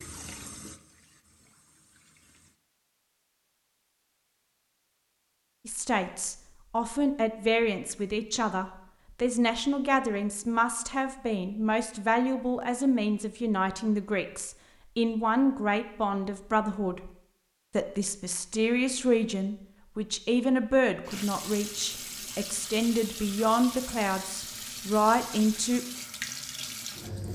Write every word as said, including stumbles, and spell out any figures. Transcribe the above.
States, often at variance with each other, these national gatherings must have been most valuable as a means of uniting the Greeks in one great bond of brotherhood, that this mysterious region, which even a bird could not reach, extended beyond the clouds right into